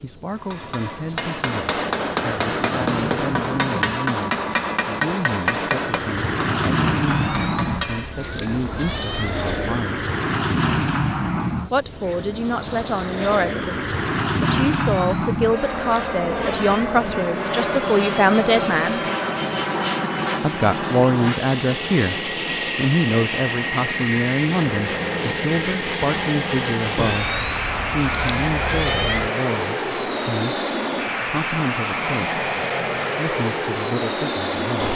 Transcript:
He sparkled from head to heel, as if he hadn't done anything all night. Seeing him, Petricule was delighted indeed, and accepted a move instantly without alarm. "What for did you not let on in your evidence that you saw Sir Gilbert Carstairs at yon crossroads just before you found the dead man?" "I've got Florian's address here, and he knows every costumier in London. The silver, sparkling figure above seems to lean forward on the rails, and, confident of escape, listens to the little figure below."